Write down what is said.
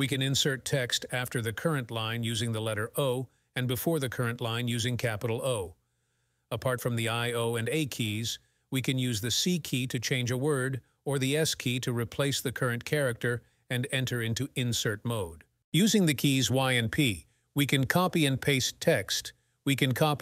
We can insert text after the current line using the letter O and before the current line using capital O. Apart from the I, O, and A keys, we can use the C key to change a word or the S key to replace the current character and enter into insert mode. Using the keys Y and P, we can copy and paste text. We can copy